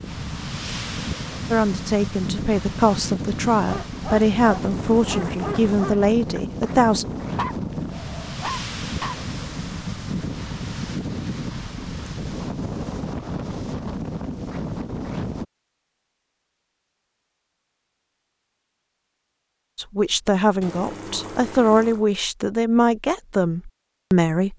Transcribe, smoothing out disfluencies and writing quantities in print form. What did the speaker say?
were undertaken to pay the cost of the trial, but he had unfortunately given the lady 1,000. Which they haven't got. I thoroughly wish that they might get them. Mary.